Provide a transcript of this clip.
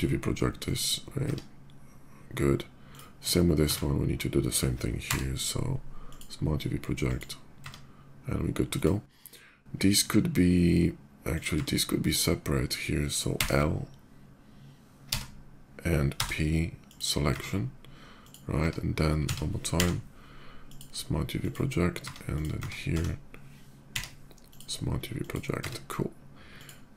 UV projectors, right? Good. Same with this one, we need to do the same thing here. So Smart UV project, and we're good to go. These could be, actually these could be separate here. So L and P selection, right? And then one more time, Smart UV project, and then here, Smart UV project. Cool.